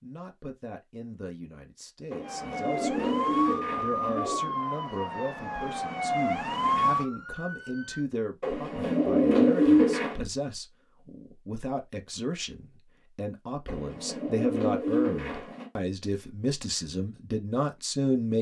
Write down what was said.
not put that in the United States and elsewhere. There are a certain number of wealthy persons who, having come into their property by inheritance, possess, without exertion and opulence, they have not earned. If mysticism did not soon make